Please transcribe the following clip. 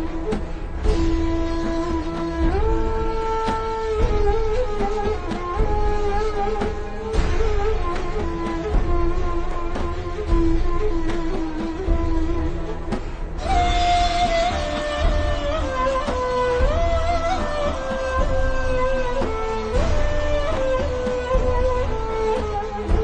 (no speech)